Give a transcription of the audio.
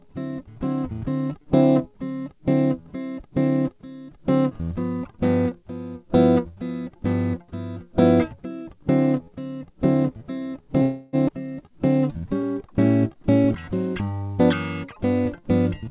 (no speech)